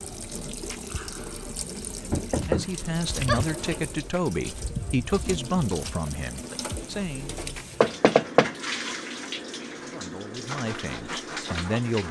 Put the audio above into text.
As he passed another ticket to Toby, he took his bundle from him, saying, "Bundle with my things, and then you'll